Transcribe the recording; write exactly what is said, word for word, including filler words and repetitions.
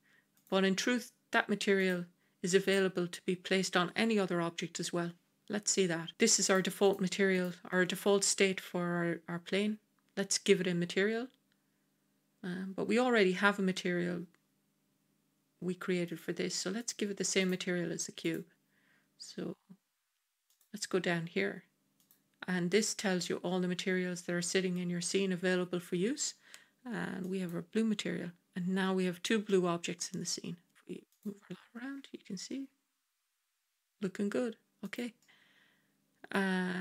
but in truth that material is available to be placed on any other object as well. Let's see that. This is our default material, our default state for our, our plane. Let's give it a material. Um, but we already have a material we created for this, so let's give it the same material as the cube. So let's go down here, and this tells you all the materials that are sitting in your scene available for use, and we have our blue material, and now we have two blue objects in the scene. If we move our lot around, you can see looking good. Okay. Uh,